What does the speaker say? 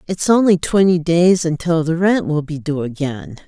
It's only 20 days until the rent will be due again.